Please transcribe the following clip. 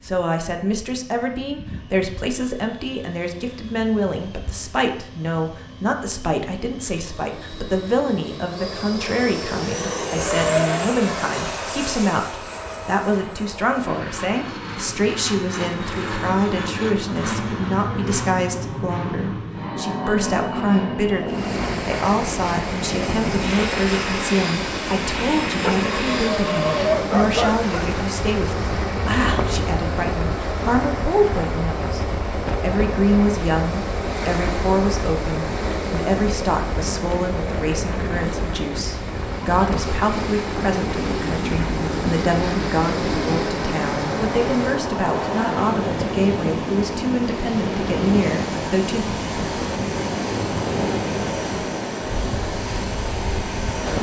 So I said, Mistress Everdene, there's places empty, and there's gifted men willing, but the spite—no, not the spite, I didn't say spite, but the villainy of the contrary kind, I said, meaning womankind, keeps 'em out. That wasn't too strong for her, say? The strait she was in through pride and shrewishness could not be disguised longer. She burst out crying bitterly. They all saw it, and she attempted no further concealment. I told you never to wink at him, nor shall you if you stay with me. Ah!" she added, brightening, "Farmer Boldwood knows." Every green was young, every pore was open, and every stalk was swollen with the racing currents of juice. God was palpably present in the country, and the devil had gone with the Lord to town. What they conversed about was not audible to Gabriel, who was too independent to get near, though to